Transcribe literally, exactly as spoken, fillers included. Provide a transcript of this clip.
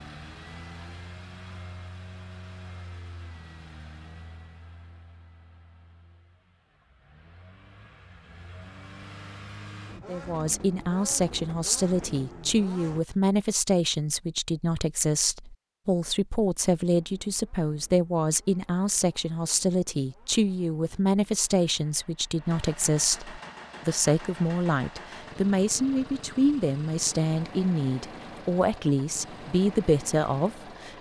There was in our section hostility to you with manifestations which did not exist. False reports have led you to suppose there was in our section hostility to you with manifestations which did not exist. For the sake of more light, the masonry between them may stand in need, or at least be the better of,